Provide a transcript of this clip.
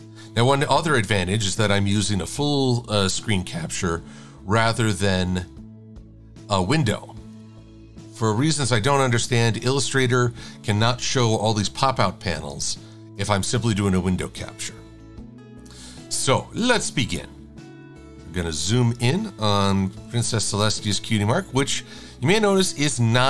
Now, one other advantage is that I'm using a full screen capture rather than a window. For reasons I don't understand, Illustrator cannot show all these pop-out panels if I'm simply doing a window capture. So let's begin. I'm going to zoom in on Princess Celestia's cutie mark, which you may notice is not